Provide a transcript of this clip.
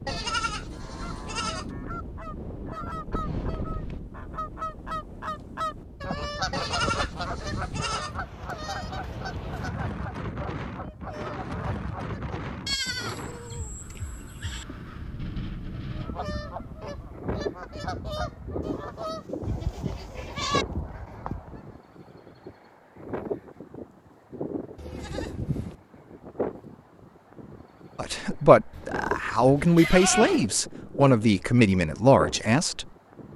But how can we pay slaves? One of the committeemen at large asked.